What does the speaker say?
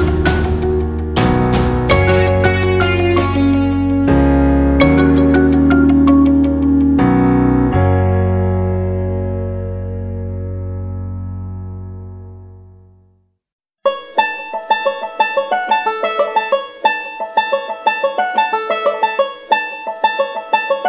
(no speech)